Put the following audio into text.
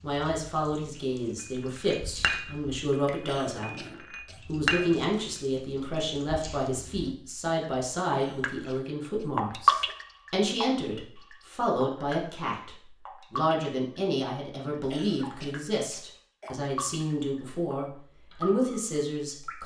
My eyes followed his gaze. They were fixed on Monsieur Robert Darzac, who was looking anxiously at the impression left by his feet side by side with the elegant footmarks. And she entered, followed by a cat, larger than any I had ever believed could exist, as I had seen him do before, and with his scissors